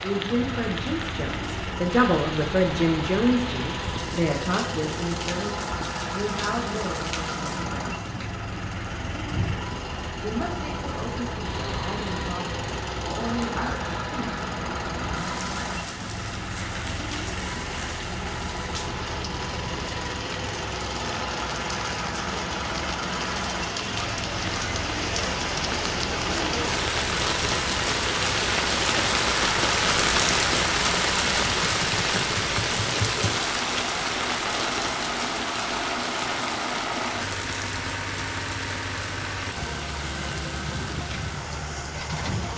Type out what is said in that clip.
Jim Fred Jinx Jones, the double of the Fred Jim Jones Jinx. They have talked with each other. We must make the open